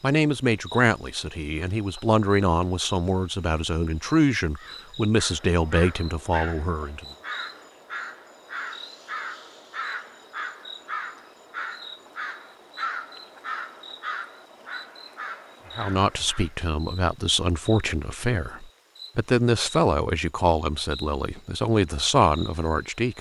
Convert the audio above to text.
"My name is Major Grantley," said he, and he was blundering on with some words about his own intrusion when Mrs. Dale begged him to follow her into the... How not to speak to him about this unfortunate affair? "But then this fellow, as you call him," said Lily, "is only the son of an archdeacon."